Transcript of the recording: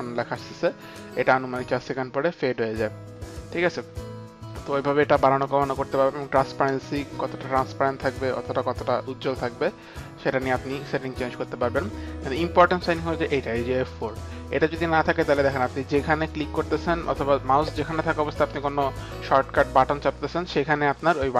লেখা আসতেছে, এটা আনুমানিক 4 সেকেন্ড পরে ফেড হয়ে যায়। ঠিক আছে, তো ওইভাবে এটা বাড়ানো কমানো করতে পারবেন এবং ট্রান্সপারেন্সি কতটা ট্রান্সপারেন্ট থাকবে অতটা কতটা উজ্জ্বল থাকবে সেটা নিয়ে আপনি সেটিং চেঞ্জ করতে পারবেন। ইম্পর্টেন্ট সেটিং হচ্ছে এইটা, এই যে F4, এটা যদি না থাকে তাহলে দেখেন আপনি যেখানে ক্লিক করতেছেন অথবা মাউস যেখানে থাকা অবস্থায় আপনি কোনো শর্টকাট বাটন চাপতেছেন সেখানে আপনার ওই